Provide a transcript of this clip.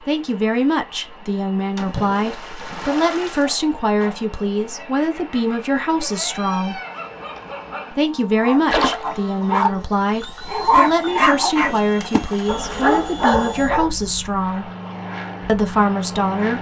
"Thank you very much," the young man replied, "but let me first inquire, if you please, whether the beam of your house is strong." "Thank you very much," the young man replied, "but let me first inquire, if you please, whether the beam of your house is strong." Said the farmer's daughter,